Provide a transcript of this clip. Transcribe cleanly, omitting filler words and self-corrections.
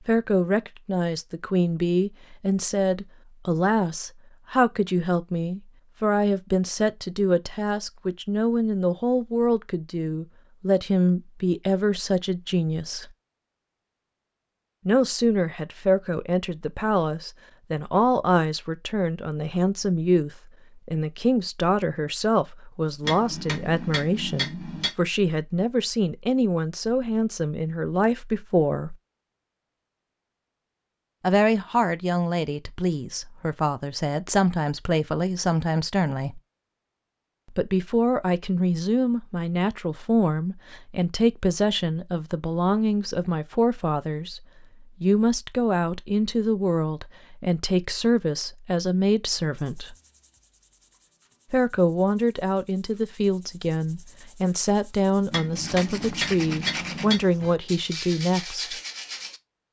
Ferko recognized the queen bee, and said, "Alas! how could you help me? For I have been set to do a task which no one in the whole world could do, let him be ever such a genius." No sooner had Ferko entered the palace than all eyes were turned on the handsome youth, and the king's daughter herself was lost in admiration, for she had never seen anyone so handsome in her life before. "A very hard young lady to please," her father said, sometimes playfully, sometimes sternly. "But before I can resume my natural form and take possession of the belongings of my forefathers, you must go out into the world and take service as a maidservant." Ferko wandered out into the fields again, and sat down on the stump of a tree, wondering what he should do next.